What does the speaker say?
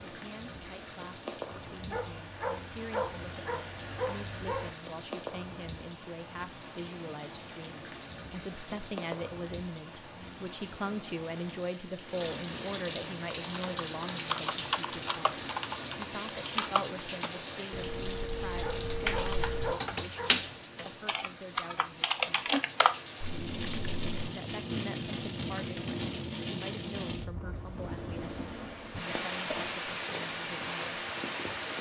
hands tight clasped between his knees, fearing to look at her, Knut listened while she sang him into a half visualized dream, as obsessing as it was imminent, which he clung to and enjoyed to the full in order that he might ignore the longing against his future self. He thought that she felt with him the sting of undeprived full knowledge of their condition, the hurt of their doubting his strength. That Becky meant something far different, he might have known from her humble acquiescence and the sudden touch of her hand on his arm.